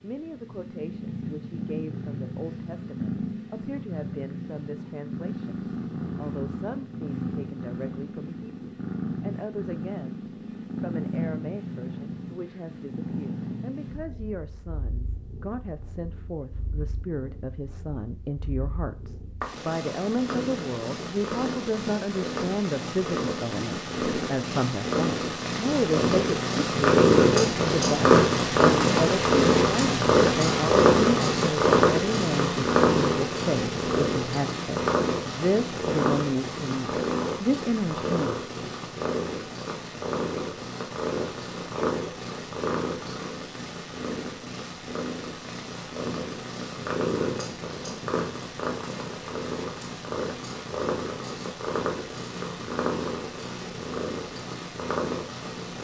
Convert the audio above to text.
Many of the quotations which he gave from the Old Testament appear to have been some mistranslation, although some seem taken directly from the Hebrew, and others again from an Aramaic version which has disappeared. And because ye are sons, God hath sent forth the Spirit of his Son into your hearts. By the elements of the world, the apostle does not understand the physical elements, as some have thought. No, the sacred scriptures refer to the body and other spiritual items, and opportunity for every man to see with faith if he has faith. This the Romanists deny. This NIV